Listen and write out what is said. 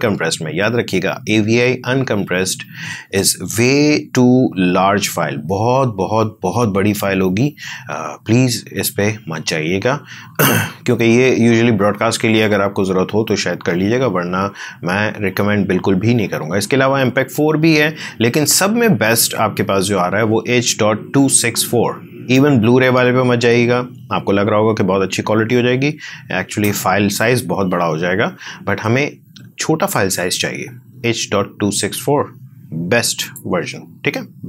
Compressed में। याद रखिएगा AVI uncompressed is way to large file, बहुत बड़ी फाइल होगी। प्लीज़ इस पे मत जाइएगा क्योंकि ये यूजुअली ब्रॉडकास्ट के लिए अगर आपको ज़रूरत हो तो शायद कर लीजिएगा, वरना मैं रिकमेंड बिल्कुल भी नहीं करूँगा। इसके अलावा MPEG-4 भी है, लेकिन सब में बेस्ट आपके पास जो आ रहा है वो H.264। इवन ब्लू-रे वाले पे मत जाइएगा, आपको लग रहा होगा कि बहुत अच्छी क्वालिटी हो जाएगी, एक्चुअली फाइल साइज़ बहुत बड़ा हो जाएगा, बट हमें छोटा फाइल साइज़ चाहिए। H.264 बेस्ट वर्जन, ठीक है।